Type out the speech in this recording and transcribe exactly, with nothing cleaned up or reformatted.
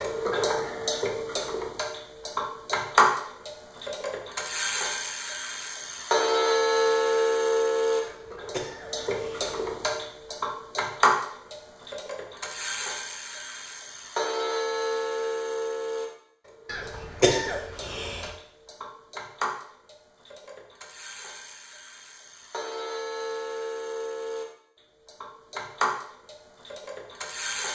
(no speech)